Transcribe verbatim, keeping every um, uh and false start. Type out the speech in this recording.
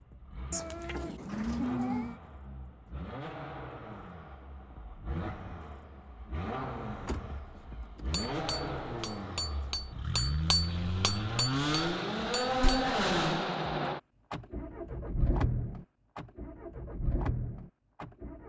(no speech)